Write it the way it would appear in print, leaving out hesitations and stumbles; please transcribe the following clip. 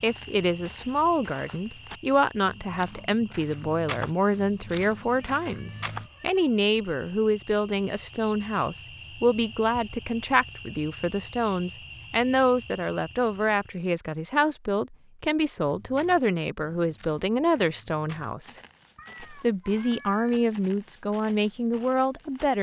If it is a small garden, you ought not to have to empty the boiler more than 3 or 4 times. Any neighbor who is building a stone house will be glad to contract with you for the stones, and those that are left over after he has got his house built can be sold to another neighbor who is building another stone house. The busy army of newts go on making the world a better